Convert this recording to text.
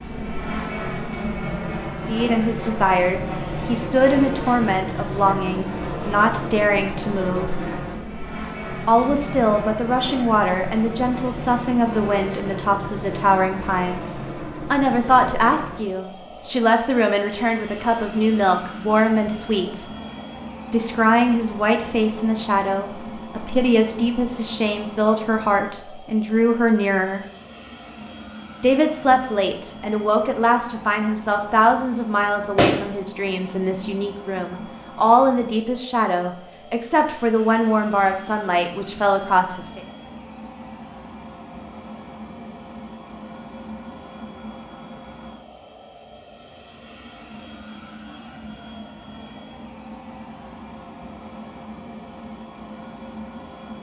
Indeed, in his desires, he stood in a torment of longing, not daring to move. All was still but the rushing water and the gentle soughing of the wind in the tops of the towering pines. "I never thought to ask you." She left the room and returned with a cup of new milk, warm and sweet. Descrying his white face in the shadow, a pity as deep as his shame filled her heart and drew her nearer. David slept late and awoke at last to find himself thousands of miles away from his dreams in this unique room, all in the deepest shadow, except for the one warm bar of sunlight which fell across his face.